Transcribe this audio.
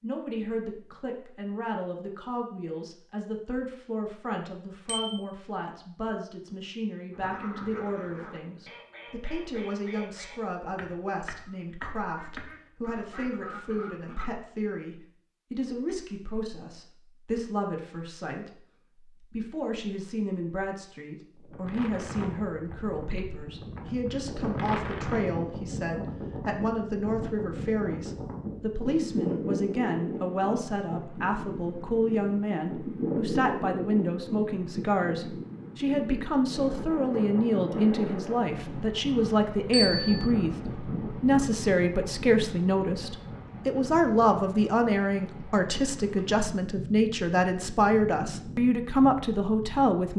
Nobody heard the click and rattle of the cogwheels as the third-floor front of the Frogmore Flats buzzed its machinery back into the order of things. The painter was a young scrub out of the West named Kraft, who had a favorite food and a pet theory. It is a risky process, this love at first sight. Before she has seen him in Bradstreet, or he has seen her in curl papers. He had just come off the trail, he said, at one of the North River ferries. The policeman was again a well-set-up, affable, cool young man who sat by the window smoking cigars. She had become so thoroughly annealed into his life that she was like the air he breathed, necessary but scarcely noticed. It was our love of the unerring, artistic adjustment of nature that inspired us. For you to come up to the hotel with